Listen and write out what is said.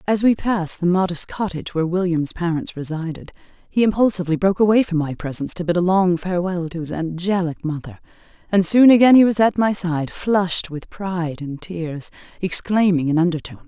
As we passed the modest cottage where William's parents resided, he impulsively broke away from my presence to bid a long farewell to his angelic mother, and soon again he was at my side, flushed with pride and tears, exclaiming in undertones,